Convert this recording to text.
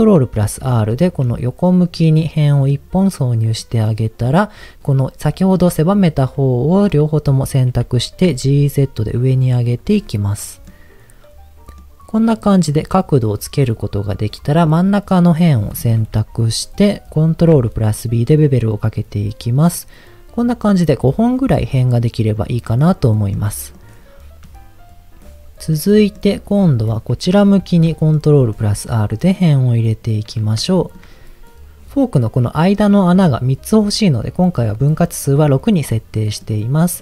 ントロールプラス R でこの横向きに辺を1本挿入してあげたら、この先ほど狭めた方を両方とも選択して GZ で上に上げていきます。こんな感じで角度をつけることができたら、真ん中の辺を選択してコントロールプラス B でベベルをかけていきます。こんな感じで5本ぐらい辺ができればいいかなと思います。続いて今度はこちら向きにコントロールプラス R で辺を入れていきましょう。フォークのこの間の穴が3つ欲しいので、今回は分割数は6に設定しています。